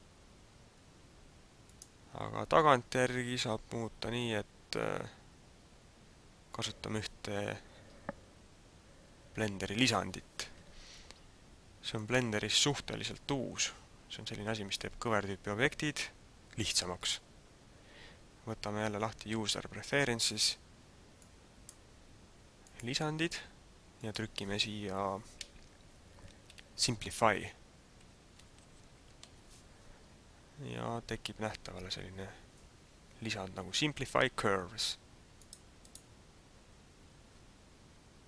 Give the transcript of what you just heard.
aga tagantjärgi saab muuta nii, et kasutame ühte Blenderi lisandit. See on Blenderis suhteliselt uus. See on selline asi, mis teeb kõvertüüpi objektid lihtsamaks. Võtame jälle lahti User Preferences, lisandid ja trükime siia Simplify. Ja tekib nähtavale selline lisand nagu Simplify Curves.